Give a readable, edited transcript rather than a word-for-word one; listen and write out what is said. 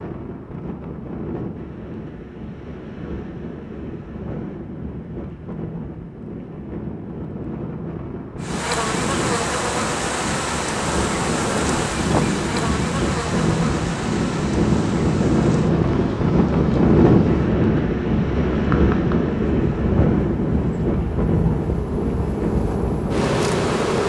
(no speech)